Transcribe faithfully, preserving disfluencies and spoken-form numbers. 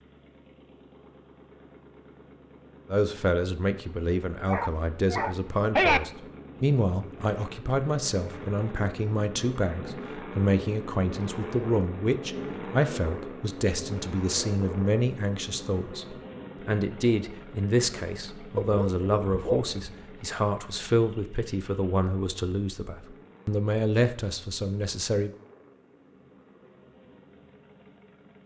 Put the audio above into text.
Those fellas would make you believe an alkali desert was a pine forest. Meanwhile, I occupied myself in unpacking my two bags and making acquaintance with the room which, I felt, was destined to be the scene of many anxious thoughts. And it did, in this case, although as a lover of horses, his heart was filled with pity for the one who was to lose the battle. And the mayor left us for some necessary